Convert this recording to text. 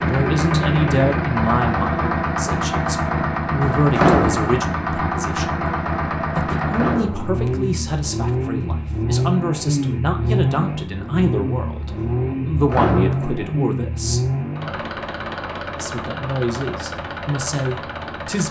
"There isn't any doubt in my mind," said Shakespeare, reverting to his original proposition, "that the only perfectly satisfactory life is under a system not yet adopted in either world, the one we have quitted or this." "Guess what that noise is. I must say, 'tis